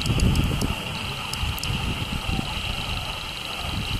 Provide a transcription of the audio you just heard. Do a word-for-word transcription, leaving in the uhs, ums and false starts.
(no speech)